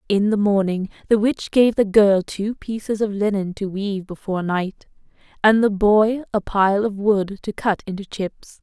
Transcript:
In the morning the witch gave the girl 2 pieces of linen to weave before night, and the boy a pile of wood to cut into chips.